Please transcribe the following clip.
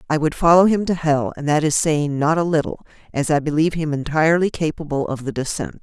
I would follow him to hell, and that is saying not a little, as I believe him entirely capable of the descent.